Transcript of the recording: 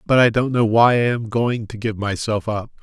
but I don't know why I am going to give myself up.